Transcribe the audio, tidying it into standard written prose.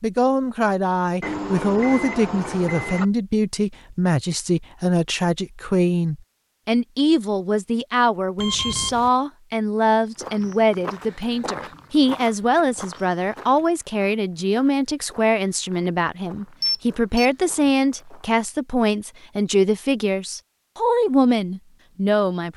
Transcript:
"Begone," cried I, with all the dignity of offended beauty, majesty, and her tragic queen. And evil was the hour when she saw and loved and wedded the painter. He, as well as his brother, always carried a geomantic square instrument about him. He prepared the sand, cast the points, and drew the figures. "Holy woman!" "No, my